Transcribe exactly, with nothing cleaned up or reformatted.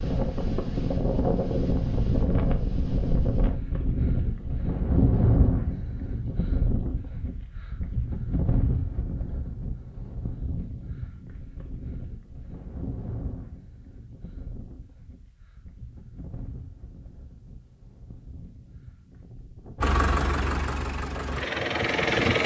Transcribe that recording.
(no speech)